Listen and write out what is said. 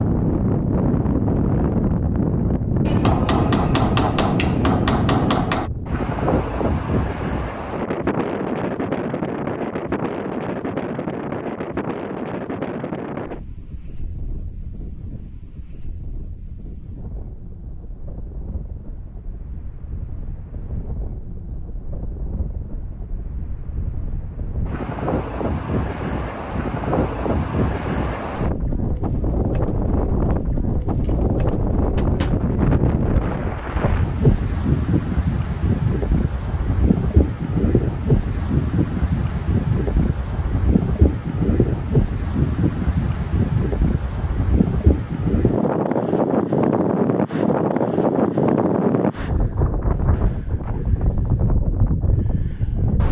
(no speech)